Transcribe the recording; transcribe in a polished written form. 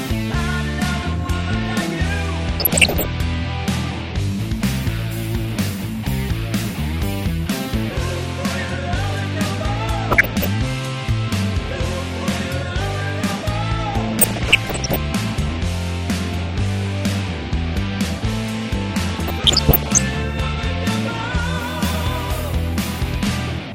(no speech)